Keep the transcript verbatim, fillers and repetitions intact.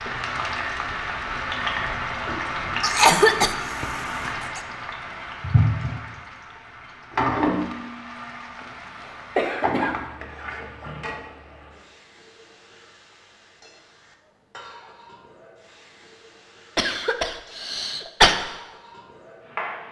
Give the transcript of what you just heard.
(no speech)